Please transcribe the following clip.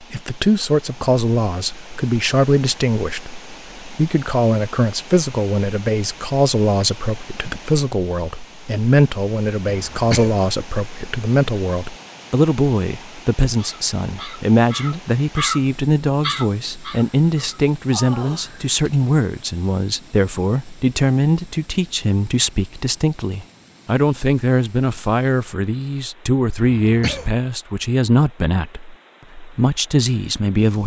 If the two sorts of causal laws could be sharply distinguished, we could call an occurrence physical when it obeys causal laws appropriate to the physical world, and mental when it obeys causal laws appropriate to the mental world. A little boy, the peasant's son, imagined that he perceived in the dog's voice an indistinct resemblance to certain words, and was, therefore, determined to teach him to speak distinctly. "I don't think there has been a fire for these 2 or 3 years past which he has not been at." Much disease may be avoided